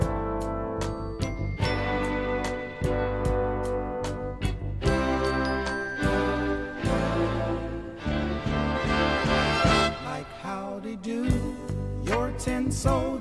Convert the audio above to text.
(no speech)